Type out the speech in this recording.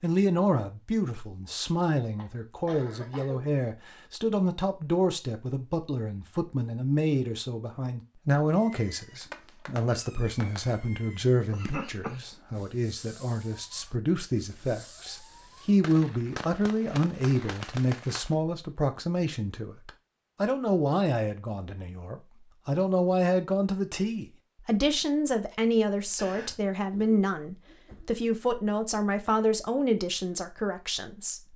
And Leonora, beautiful and smiling, with her coils of yellow hair, stood on the top doorstep with a butler and footman and a maid or so behind. Now in all cases, unless the person has happened to observe in pictures how it is that artists produce these effects, he will be utterly unable to make the smallest approximation to it. I don't know why I had gone to New York. I don't know why I had gone to the tea. Additions of any other sort there have been none. The few footnotes are my father's own additions or corrections.